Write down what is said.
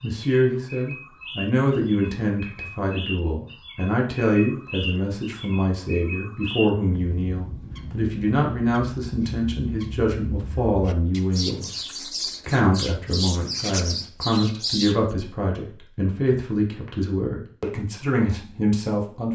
"Monsieur," he said, "I know that you intend to fight a duel, and I tell you, as a message from my Saviour, before whom you kneel, that if you do not renounce this intention, His judgment will fall on you and yours." The Count, after a moment's silence, promised to give up his project, and faithfully kept his word. But considering himself unfit